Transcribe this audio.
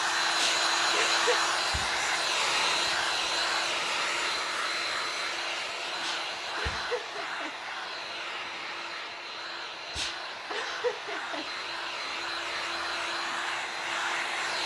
(no speech)